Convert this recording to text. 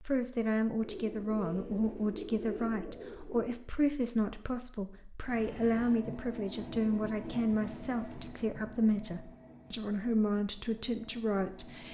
prove that I am altogether wrong or altogether right, or if proof is not possible, pray allow me the privilege of doing what I can myself to clear up the matter. On her mind to attempt to write